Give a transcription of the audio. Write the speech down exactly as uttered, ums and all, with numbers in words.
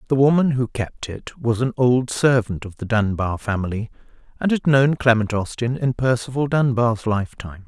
The woman who kept it was an old servant of the Dunbar family, and had known Clement Austin in Percival Dunbar's lifetime.